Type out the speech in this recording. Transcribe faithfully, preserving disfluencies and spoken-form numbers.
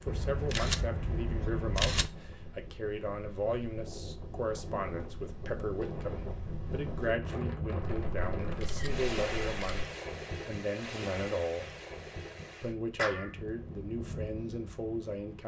For several months after leaving Rivermouth, I carried on a voluminous correspondence with Pepper Whitcomb, but it gradually dwindled down to a single letter a month, and then to none at all, upon which I entered the new friends and foes I encountered